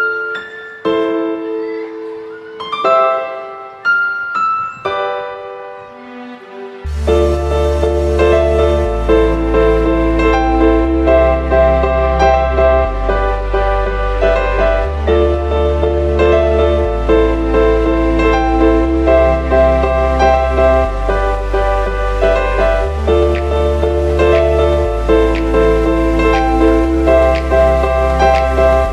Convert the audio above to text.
(no speech)